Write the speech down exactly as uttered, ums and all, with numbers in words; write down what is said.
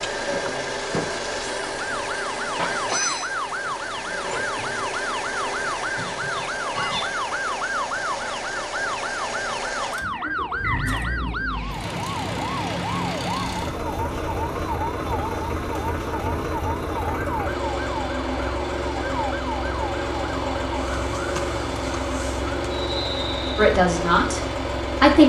It does not. I think